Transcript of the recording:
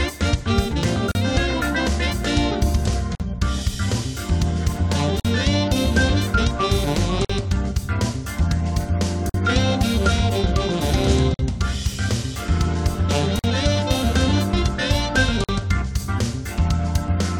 (no speech)